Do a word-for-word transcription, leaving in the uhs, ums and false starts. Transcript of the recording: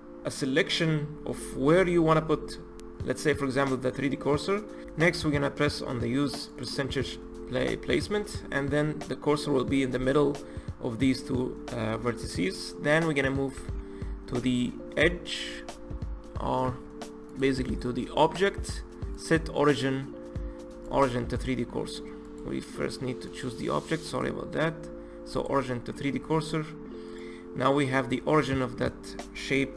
a selection of where you want to put, let's say for example, the three D cursor. Next we're going to press on the use percentage play placement, and then the cursor will be in the middle of these two uh, vertices. Then we're going to move to the edge, or basically to the object, set origin origin to three D cursor. We first need to choose the object, sorry about that. So origin to three D cursor. Now we have the origin of that shape